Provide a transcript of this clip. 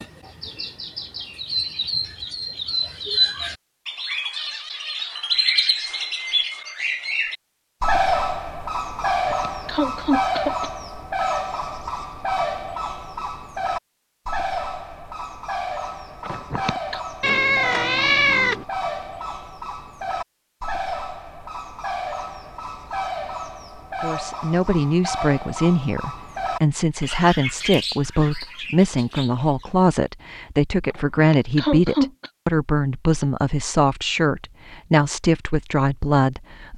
Come. Of course, nobody knew Sprague was in here, and since his hat and stick was both missing from the hall closet, they took it for granted he'd beat it. The water-burned bosom of his soft shirt, now stiffed with dried blood,